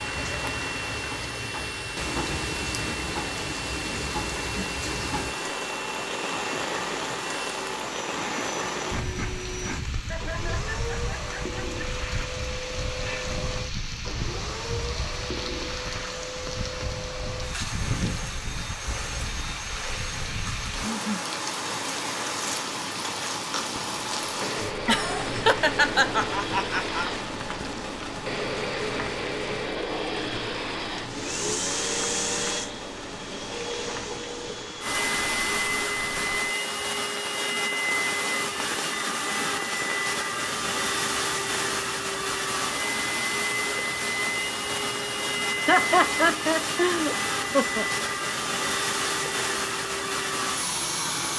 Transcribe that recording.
(no speech)